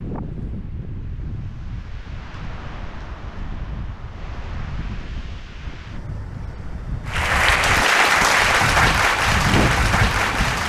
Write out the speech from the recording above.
(no speech)